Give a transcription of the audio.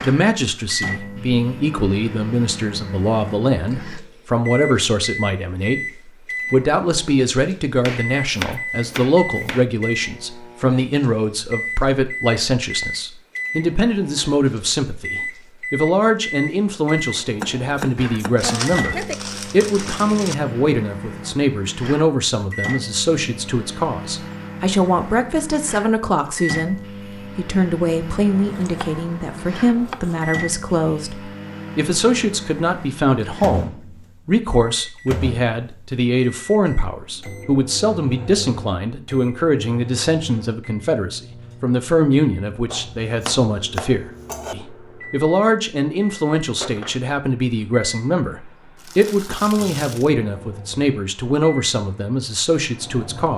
The magistracy, being equally the ministers of the law of the land, from whatever source it might emanate, would doubtless be as ready to guard the national as the local regulations from the inroads of private licentiousness. Independent of this motive of sympathy, if a large and influential state should happen to be the aggressive member, it would commonly have weight enough with its neighbors to win over some of them as associates to its cause. I shall want breakfast at 7 o'clock, Susan. He turned away, plainly indicating that for him the matter was closed. If associates could not be found at home, recourse would be had to the aid of foreign powers, who would seldom be disinclined to encouraging the dissensions of a confederacy from the firm union of which they had so much to fear. If a large and influential state should happen to be the aggressing member, it would commonly have weight enough with its neighbors to win over some of them as associates to its cause.